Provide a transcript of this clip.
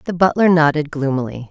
The butler nodded gloomily.